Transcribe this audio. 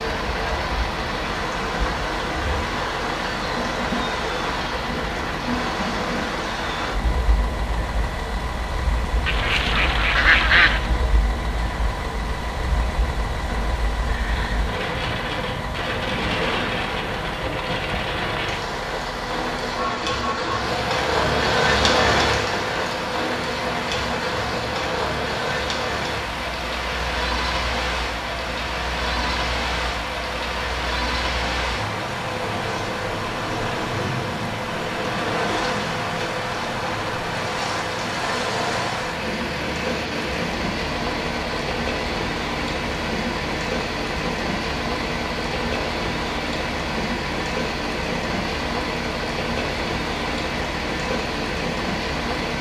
(no speech)